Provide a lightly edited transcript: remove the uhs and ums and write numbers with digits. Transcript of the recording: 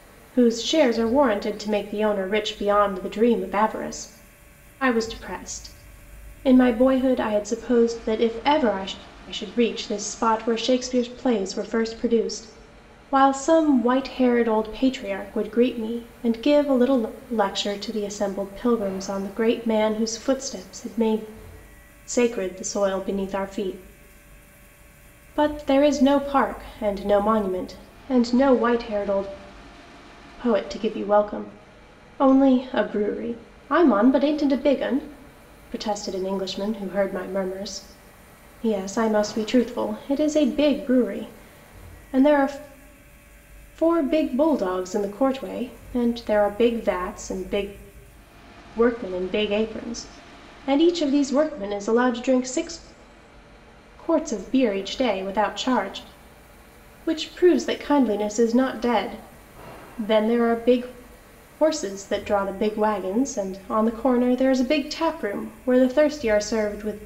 whose shares are warranted to make the owner rich beyond the dream of avarice. I was depressed. In my boyhood I had supposed that if ever I should reach this spot where Shakespeare's plays were first produced, while some white-haired old patriarch would greet me and give a little lecture to the assembled pilgrims on the great man whose footsteps had made sacred the soil beneath our feet. But there is no park, and no monument, and no white-haired old poet to give you welcome. Only a brewery. I'm on, but ain't it a big un? Protested an Englishman who heard my murmurs. Yes, I must be truthful. It is a big brewery, and there are 4 big bulldogs in the courtway, and there are big vats and big workmen in big aprons, and each of these workmen is allowed to drink 6 quarts of beer each day without charge, which proves that kindliness is not dead. Then there are big horses that draw the big wagons, and on the corner there is a big tap room where the thirsty are served with